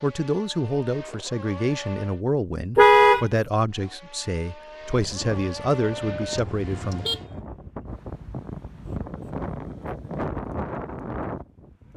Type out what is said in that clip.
or to those who hold out for segregation in a whirlwind, or that objects, say, twice as heavy as others would be separated from